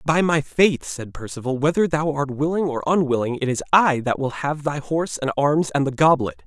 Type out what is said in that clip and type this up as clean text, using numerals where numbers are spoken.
"By my faith," said Perceval, "whether thou art willing or unwilling, it is I that will have thy horse and arms and the goblet."